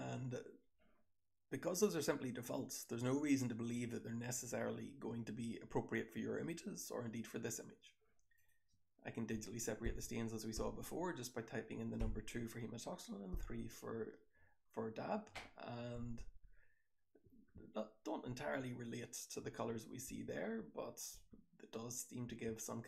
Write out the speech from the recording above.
And because those are simply defaults, there's no reason to believe that they're necessarily going to be appropriate for your images, or indeed for this image. I can digitally separate the stains as we saw before, just by typing in the number 2 for hematoxylin and 3 for DAB, and that don't entirely relate to the colors we see there, but it does seem to give some